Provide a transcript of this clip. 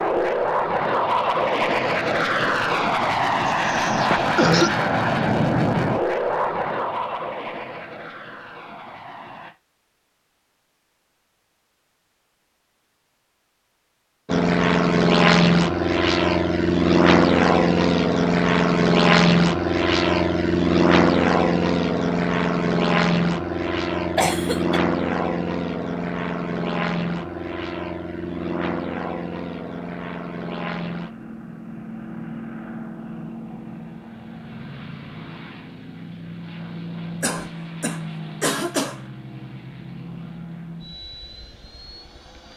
(no speech)